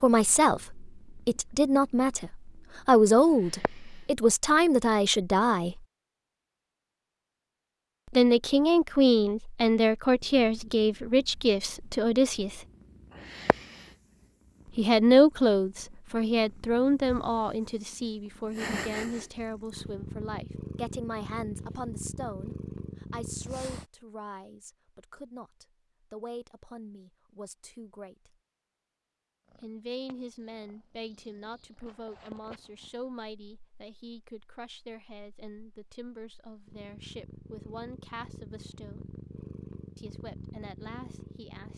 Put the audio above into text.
For myself, it did not matter. I was old. It was time that I should die. Then the king and queen and their courtiers gave rich gifts to Odysseus. He had no clothes, for he had thrown them all into the sea before he began his terrible swim for life. Getting my hands upon the stone, I strove to rise, but could not. The weight upon me was too great. In vain his men begged him not to provoke a monster so mighty that he could crush their heads and the timbers of their ship with one cast of a stone. Odysseus wept, and at last he asked